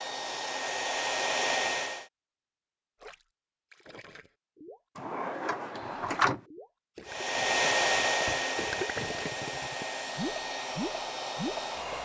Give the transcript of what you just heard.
(no speech)